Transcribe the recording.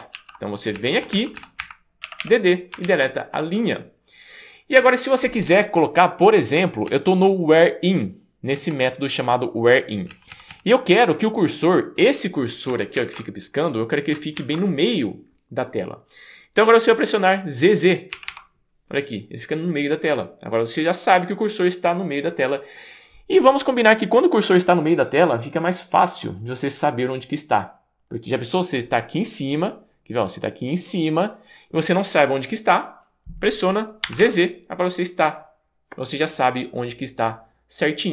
Então você vem aqui, DD, e deleta a linha. E agora se você quiser colocar, por exemplo, eu estou no wherein, nesse método chamado wherein. E eu quero que o cursor, esse cursor aqui ó, que fica piscando, eu quero que ele fique bem no meio da tela. Então agora você vai pressionar ZZ. Olha aqui, ele fica no meio da tela. Agora você já sabe que o cursor está no meio da tela. E vamos combinar que quando o cursor está no meio da tela, fica mais fácil de você saber onde que está. Porque já pensou, você está aqui em cima, você está aqui em cima, e você não sabe onde que está, pressiona ZZ, agora você já sabe onde que está certinho.